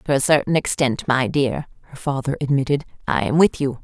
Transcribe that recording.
"To a certain extent, my dear," her father admitted. "I am with you.